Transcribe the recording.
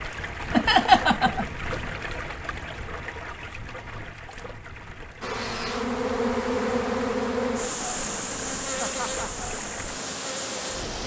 (no speech)